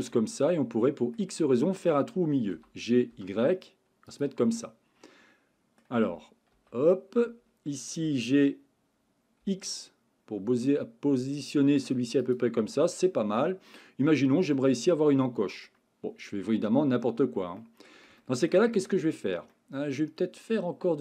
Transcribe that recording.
comme ça et on pourrait pour X raison faire un trou au milieu. G, Y, on va se mettre comme ça. Alors, hop, ici j'ai X pour positionner celui-ci à peu près comme ça, c'est pas mal. Imaginons, j'aimerais ici avoir une encoche. Bon, je fais évidemment n'importe quoi. Dans ces cas-là, qu'est-ce que je vais faire? Je vais peut-être faire encore